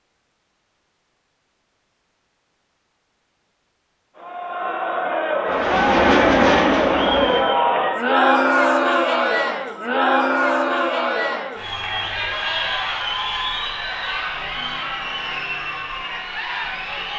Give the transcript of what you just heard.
(no speech)